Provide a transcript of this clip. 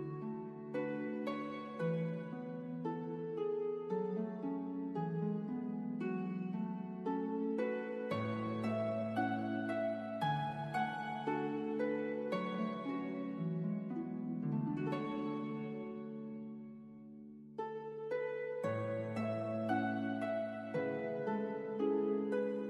(no speech)